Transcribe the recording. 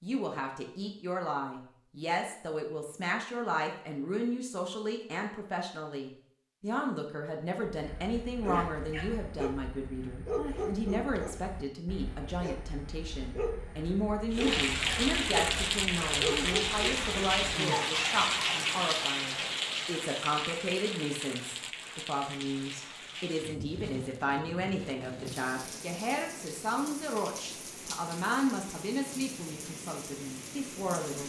You will have to eat your lie. Yes, though it will smash your life and ruin you socially and professionally. The onlooker had never done anything wronger than you have done, my good reader, and he never expected to meet a giant temptation, any more than you do. Inner death became known as the entire civilized world was shocked and horrifying. It's a complicated nuisance, the father mused. It isn't even as if I knew anything of the child. Your hair se sounds a roach. The other man must have been asleep when you consulted him. This poor little